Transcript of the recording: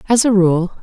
As a rule,